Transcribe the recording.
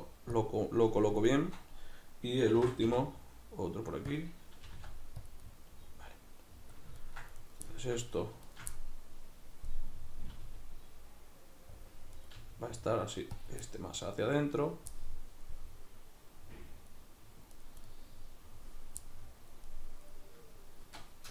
lo coloco bien. Y el último, otro por aquí. Vale. Entonces esto va a estar así, este más hacia adentro.